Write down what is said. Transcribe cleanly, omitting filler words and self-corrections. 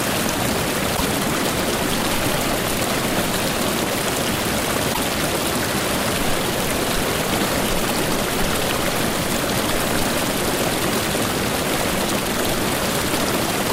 (no speech)